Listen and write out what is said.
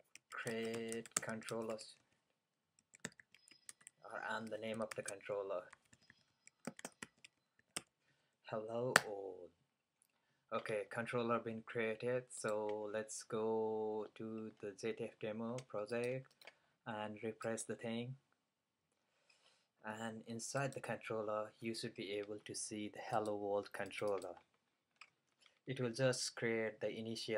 create controllers, and the name of the controller hello all. Okay, controller been created, so let's go to the ZF demo project and refresh the thing, and inside the controller you should be able to see the hello world controller. It will just create the initial